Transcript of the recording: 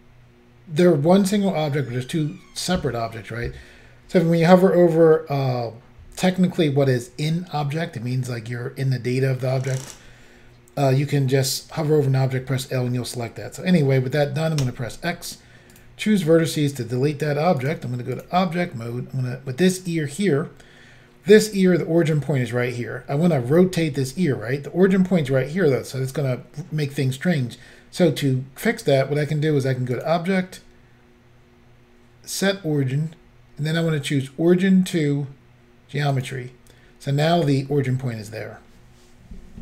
they're one single object, but there's two separate objects, right? So when you hover over technically what is in object, it means like you're in the data of the object. You can just hover over an object, press L, and you'll select that. So anyway, with that done, I'm going to press X, choose vertices to delete that object. I'm going to go to object mode. I'm going to, with this ear here, this ear, the origin point is right here. I want to rotate this ear, right? The origin point's right here, though, so it's going to make things strange. So to fix that, what I can do is I can go to object, set origin, and then I want to choose origin to geometry. So now the origin point is there.